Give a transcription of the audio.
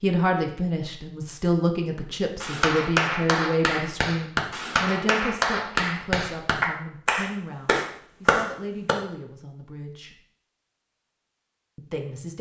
He had hardly finished, and was still looking at the chips as they were being carried away by the stream, when a gentle step came close up to him, and turning round, he saw that Lady Julia was on the bridge. "Beg Mrs.